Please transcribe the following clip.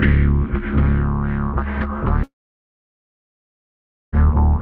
(no speech)